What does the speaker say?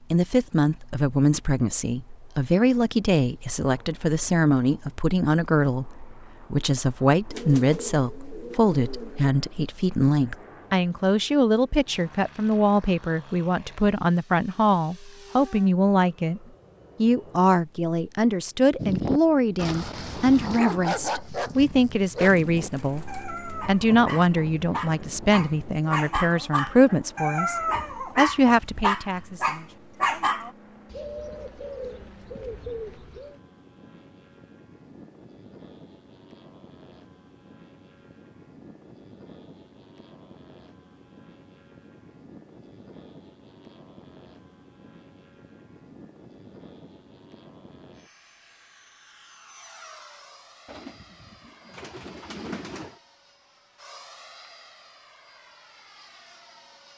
In the 5th month of a woman's pregnancy, a very lucky day is selected for the ceremony of putting on a girdle, which is of white and red silk, folded and 8 feet in length. I enclose you a little picture cut from the wallpaper we want to put on the front hall, hoping you will like it. You are, Gilly, understood and gloried in and reverenced. We think it is very reasonable, and do not wonder you don't like to spend anything on repairs or improvements for us, as you have to pay taxes and